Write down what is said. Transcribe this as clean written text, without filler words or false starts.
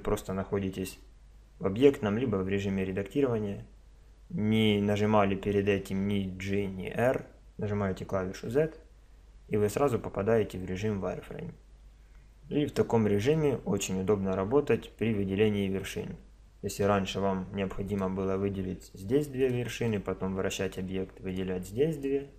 просто находитесь в объектном, либо в режиме редактирования, не нажимали перед этим ни G, ни R, нажимаете клавишу Z, и вы сразу попадаете в режим Wireframe. И в таком режиме очень удобно работать при выделении вершин. Если раньше вам необходимо было выделить здесь 2 вершины, потом вращать объект, выделять здесь 2,